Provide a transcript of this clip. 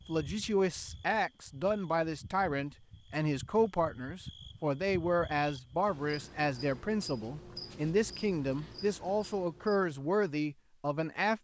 flagitious acts done by this tyrant and his co-partners, for they were as barbarous as their principal, in this kingdom, this also occurs worthy of an